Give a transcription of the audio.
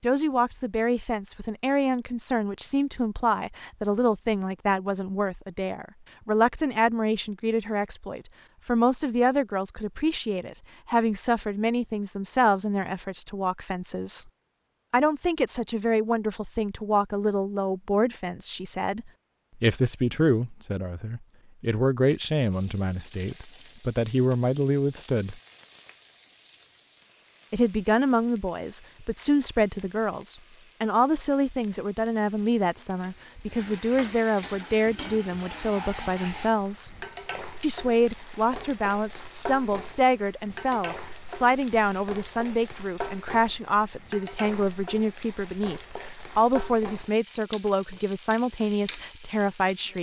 Josie walked the Barry fence with an airy unconcern which seemed to imply that a little thing like that wasn't worth a dare. Reluctant admiration greeted her exploit, for most of the other girls could appreciate it, having suffered many things themselves in their efforts to walk fences. "I don't think it's such a very wonderful thing to walk a little low board fence," she said. "If this be true," said Arthur, "it were great shame unto mine estate, but that he were mightily withstood." It had begun among the boys, but soon spread to the girls, and all the silly things that were done in Avonlea that summer, because the doers thereof were dared to do them, would fill a book by themselves. She swayed, lost her balance, stumbled, staggered, and fell, sliding down over the sun-baked roof and crashing off it through the tangle of Virginia creeper beneath, all before the dismayed circle below could give a simultaneous, terrified shriek.